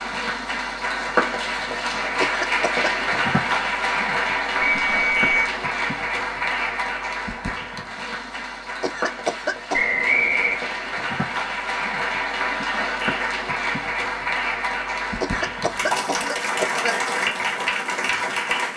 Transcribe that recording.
(no speech)